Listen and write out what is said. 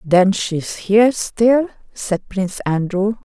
"Then she's here still?" said Prince Andrew.